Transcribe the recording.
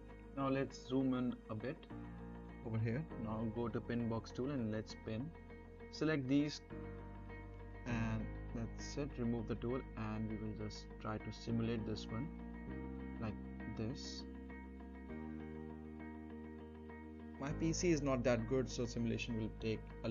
Now let's zoom in a bit over here. Now go to pin box tool and let's pin. Select these and that's it. Remove the tool and we will just try to simulate this one like this. My PC is not that good, so simulation will take a